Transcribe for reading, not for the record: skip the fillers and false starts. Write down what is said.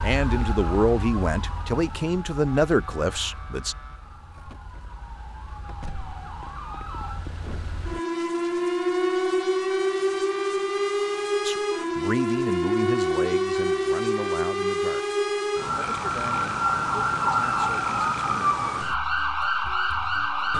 And into the world he went, till he came to the nether cliffs that breathing and moving his legs and running aloud in the dark.